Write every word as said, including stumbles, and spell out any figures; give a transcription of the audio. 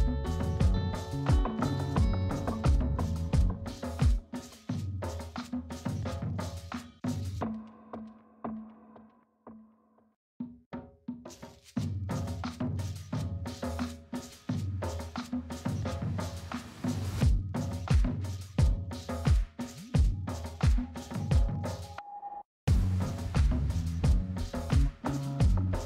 (no speech)